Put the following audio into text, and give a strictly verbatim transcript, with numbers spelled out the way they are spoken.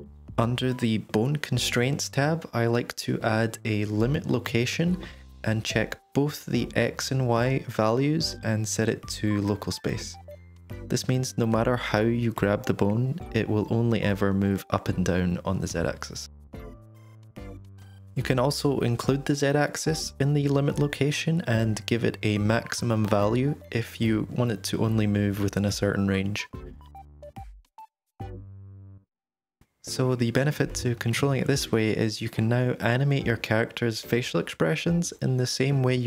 Under the Bone Constraints tab, I like to add a limit location and check both the X and Y values and set it to local space. This means no matter how you grab the bone, it will only ever move up and down on the Z-axis. You can also include the Z-axis in the limit location and give it a maximum value if you want it to only move within a certain range. So the benefit to controlling it this way is you can now animate your character's facial expressions in the same way